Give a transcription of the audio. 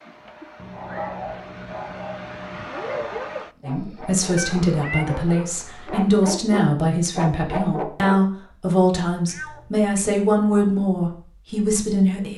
As first hinted at by the police, endorsed now by his friend Papillon. Now, of all times, may I say one word more? He whispered in her ear.